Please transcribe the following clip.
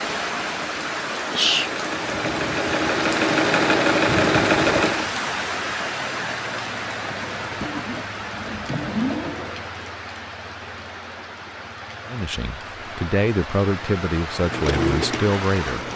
Today, the productivity of such labor is still greater.